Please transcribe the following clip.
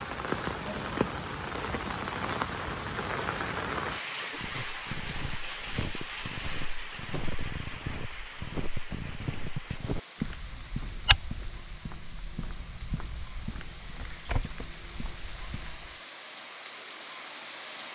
(no speech)